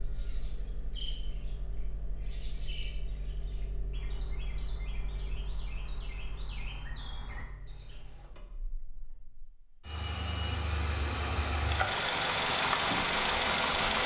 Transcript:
(no speech)